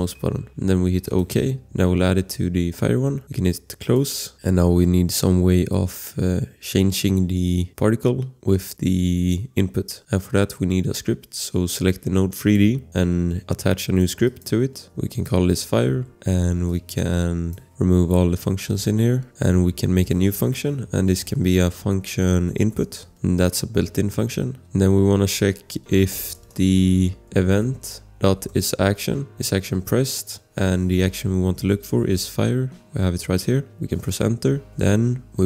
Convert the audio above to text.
mouse button. And then we hit OK. Now we'll add it to the fire one. We can hit close. And now we need some way of changing the particle with the input. And for that we need a script. So select the node 3D and attach a new script to it. We can call this fire, and we can remove all the functions in here, and we can make a new function, and this can be a function input, and that's a built-in function. And then we want to check if the event dot is action pressed, and the action we want to look for is fire. We have it right here. We can press enter. Then we